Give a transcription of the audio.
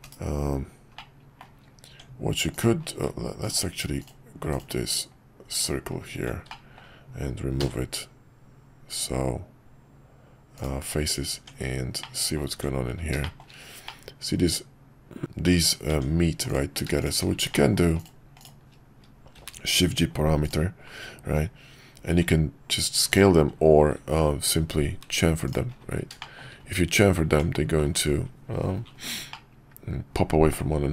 What you could, let's actually grab this circle here and remove it. So faces, and see what's going on in here. See these meet right together. So what you can do, Shift G parameter, right, and you can just scale them or simply chamfer them, right. If you chamfer them, they're going to pop away from one